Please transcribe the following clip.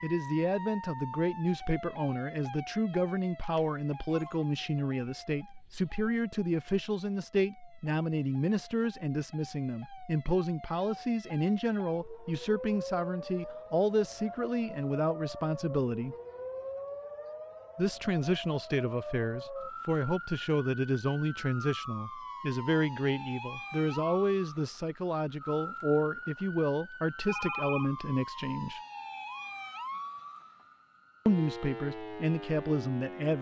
It is the advent of the great newspaper owner as the true governing power in the political machinery of the state, superior to the officials in the state, nominating ministers and dismissing them, imposing policies and in general, usurping sovereignty, all this secretly and without responsibility. This transitional state of affairs, for I hope to show that it is only transitional, is a very great evil. There is always the psychological, or, if you will, artistic element in exchange. Newspapers and the capitalism that